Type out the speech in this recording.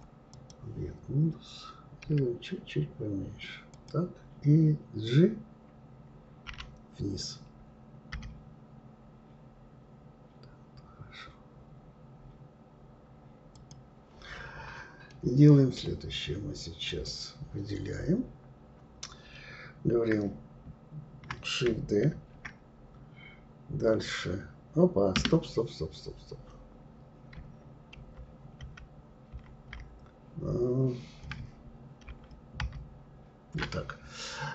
Biopulse. Делаем чуть-чуть поменьше. Так. И G вниз. Хорошо. И делаем следующее. Мы сейчас выделяем. Говорим Shift-D. Дальше. Опа, стоп. Так.